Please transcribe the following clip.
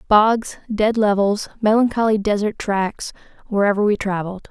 bogs, dead levels, melancholy desert tracks, wherever we traveled.